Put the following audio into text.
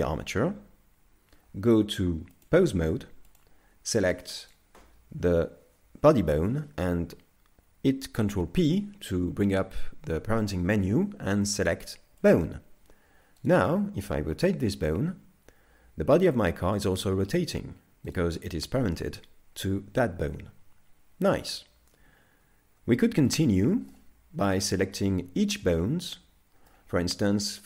armature, go to pose mode, select the body bone and hit Ctrl P to bring up the parenting menu and select bone. Now, if I rotate this bone, the body of my car is also rotating because it is parented to that bone. Nice. We could continue by selecting each bones. For instance,